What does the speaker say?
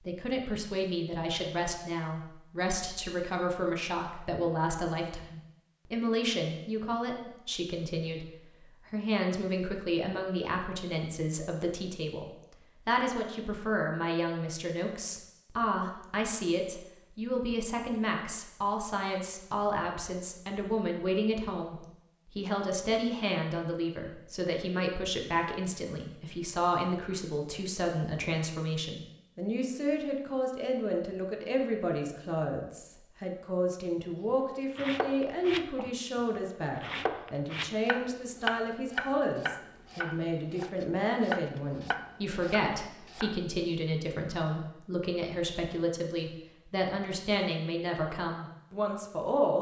They couldn't persuade me that I should rest now, rest to recover from a shock that will last a lifetime. Immolation, you call it?" she continued, her hand moving quickly among the appurtenances of the tea table. "That is what you prefer, my young Mr. Noakes. Ah, I see it. You will be a second Max, all science, all absence, and a woman waiting at home." He held a steady hand on the lever, so that he might push it back instantly if he saw in the crucible too sudden a transformation. The new suit had caused Edwin to look at everybody's clothes, had caused him to walk differently and to put his shoulders back, and to change the style of his collars, had made a different man of Edwin. "You forget," he continued in a different tone, looking at her speculatively, "that understanding may never come." "Once for all,